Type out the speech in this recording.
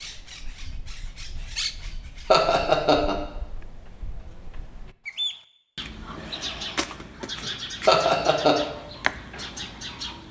(no speech)